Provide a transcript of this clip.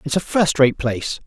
It's a first-rate place.